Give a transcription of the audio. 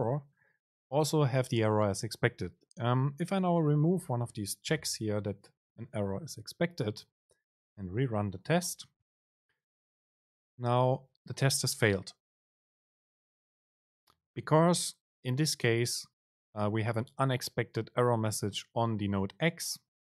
error, also have the error as expected. If I now remove one of these checks here that an error is expected and rerun the test, now the test has failed. Because in this case, we have an unexpected error message on the node X,